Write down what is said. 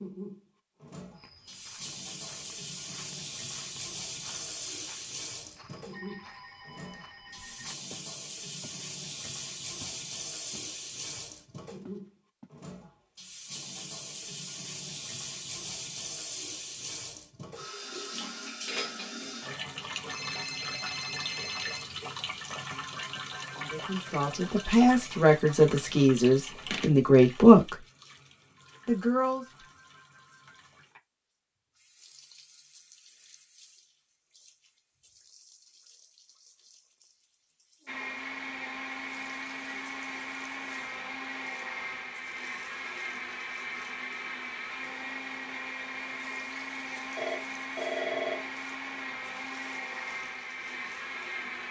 They consulted the past records of the Skeezers in the Great Book. The girls